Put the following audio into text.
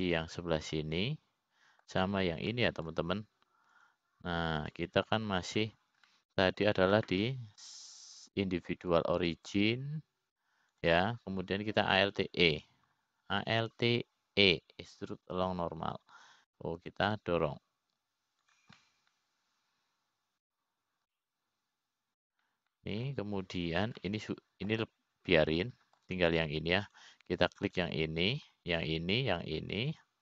yang sebelah sini sama yang ini ya teman-teman. Nah, kita kan masih tadi adalah di individual origin ya, kemudian kita ALTE extrude along normal. Oh, kita dorong. Ini kemudian ini biarin, tinggal yang ini ya. Kita klik yang ini, yang ini, yang ini.